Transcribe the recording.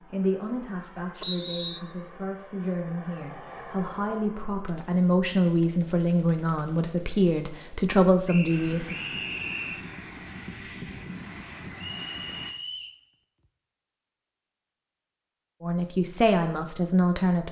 In the unattached bachelor days of his first sojourn here, how highly proper an emotional reason for lingering on would have appeared to troublesome dubious if you say I must as an alternative.